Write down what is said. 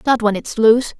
Not when it's loose.